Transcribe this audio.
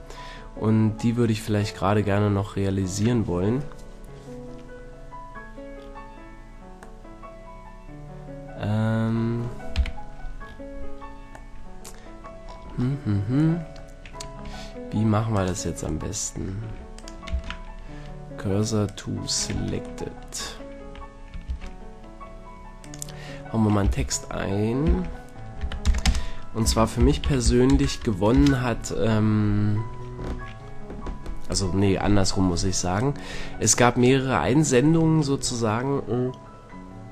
Und die würde ich vielleicht gerade gerne noch realisieren wollen. Wie machen wir das jetzt am besten? Cursor to selected. Hauen wir mal einen Text ein. Und zwar für mich persönlich gewonnen hat, also nee, andersrum muss ich sagen. Es gab mehrere Einsendungen sozusagen